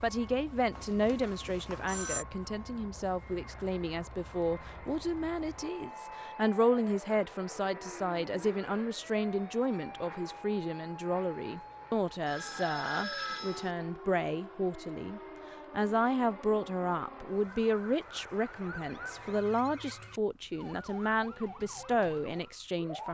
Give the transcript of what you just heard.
But he gave vent to no demonstration of anger, contenting himself with exclaiming as before, "What a man it is!" and rolling his head from side to side as if in unrestrained enjoyment of his freedom and drollery. "Daughter, sir," returned Bray haughtily, "as I have brought her up, would be a rich recompense for the largest fortune that a man could bestow in exchange for